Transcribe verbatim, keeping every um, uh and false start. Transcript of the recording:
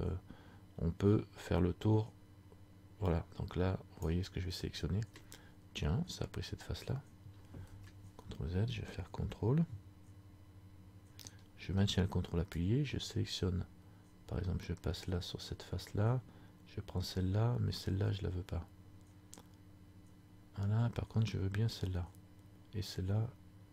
euh, on peut faire le tour. Voilà, donc là, vous voyez ce que je vais sélectionner. Tiens, ça a pris cette face-là. contrôle Z, je vais faire contrôle. Je maintiens le contrôle appuyé, je sélectionne. Par exemple, je passe là sur cette face-là. Je prends celle-là, mais celle-là, je la veux pas. Voilà, par contre, je veux bien celle-là. Et celle-là,